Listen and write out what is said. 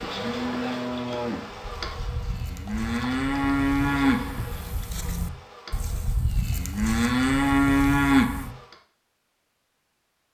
(no speech)